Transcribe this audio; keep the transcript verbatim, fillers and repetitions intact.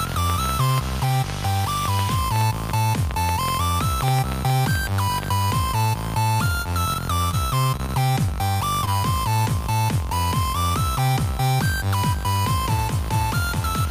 (no speech)